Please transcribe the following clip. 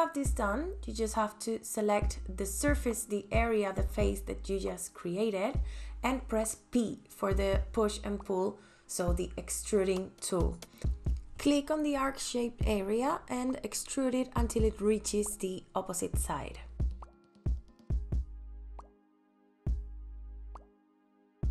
have this done, you just have to select the surface, the area, the face that you just created, and press P for the push and pull, so the extruding tool. Click on the arc-shaped area and extrude it until it reaches the opposite side.